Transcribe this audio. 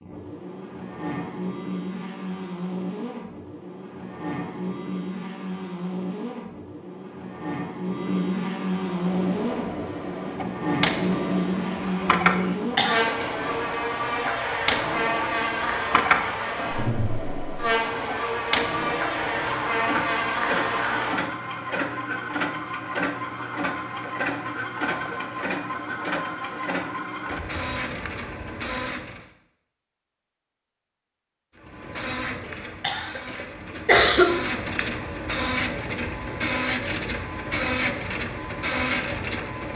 (no speech)